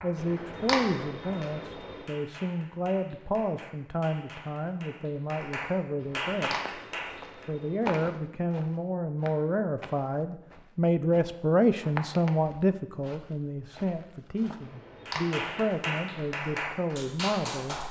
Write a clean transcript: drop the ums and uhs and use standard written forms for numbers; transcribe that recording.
As the explorers advanced, they seemed glad to pause from time to time that they might recover their breath, for the air, becoming more and more rarefied, made respiration somewhat difficult and the ascent fatiguing. Be it fragment of discolored marble